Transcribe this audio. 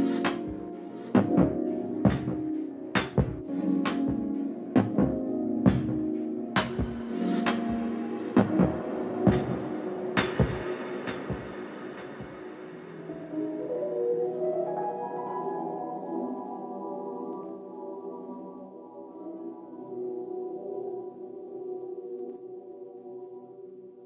(no speech)